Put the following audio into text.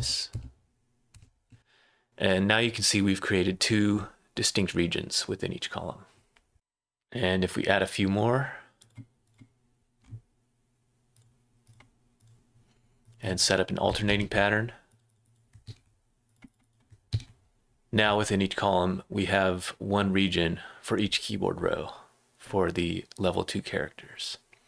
And now you can see we've created 2 distinct regions within each column. And if we add a few more and set up an alternating pattern, now within each column we have 1 region for each keyboard row for the level 2 characters.